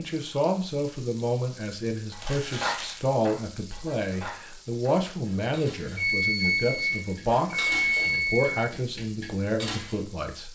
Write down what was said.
Nature saw himself for the moment as in his purchased stall at the play. The watchful manager was in the depths of a box, and the poor actress in the glare of the footlights.